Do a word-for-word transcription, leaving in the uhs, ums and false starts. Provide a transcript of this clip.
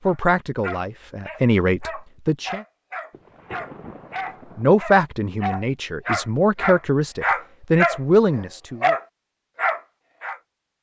For practical life, at any rate, the ch- no fact in human nature is more characteristic than its willingness to live.